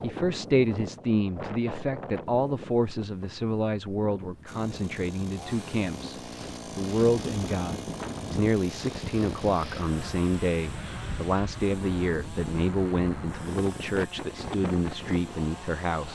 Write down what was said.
He first stated his theme to the effect that all the forces of the civilized world were concentrating into two camps, the world and God. It's nearly 16 o'clock on the same day, the last day of the year, that Mabel went into the little church that stood in the street beneath her house.